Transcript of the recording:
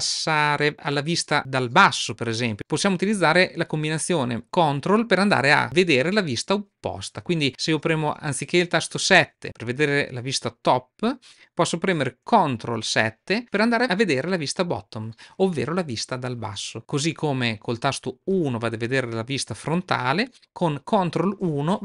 passare alla vista dal basso, per esempio. Possiamo utilizzare la combinazione CTRL per andare a vedere la vista opposta. Quindi se io premo anziché il tasto 7 per vedere la vista top, posso premere CTRL 7 per andare a vedere la vista bottom, ovvero la vista dal basso. Così come col tasto 1 vado a vedere la vista frontale, con CTRL 1